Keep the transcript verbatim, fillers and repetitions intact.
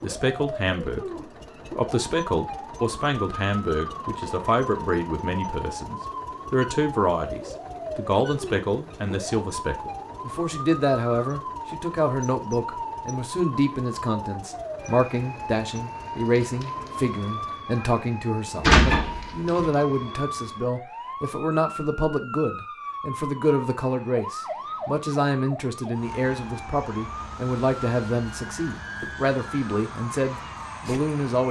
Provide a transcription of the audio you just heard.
The Speckled Hamburg. Of the speckled or spangled Hamburg, which is a favourite breed with many persons, there are two varieties, the golden speckled and the silver speckled. Before she did that, however, she took out her notebook and was soon deep in its contents, marking, dashing, erasing, figuring, and talking to herself. But you know that I wouldn't touch this bill if it were not for the public good, and for the good of the colored race. Much as I am interested in the heirs of this property, and would like to have them succeed, rather feebly, and said, balloon is always